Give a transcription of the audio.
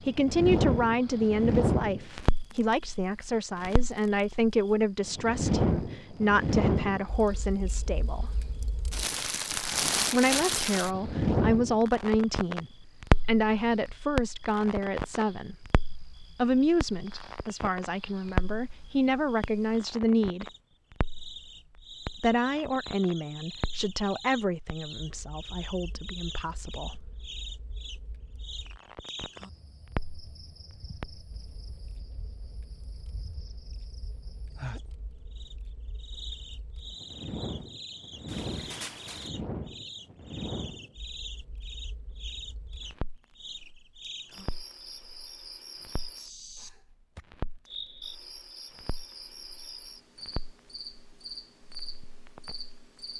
He continued to ride to the end of his life. He liked the exercise, and I think it would have distressed him not to have had a horse in his stable. When I left Harrow, I was all but 19, and I had at first gone there at 7. Of amusement, as far as I can remember, he never recognized the need. That I or any man should tell everything of himself I hold to be impossible.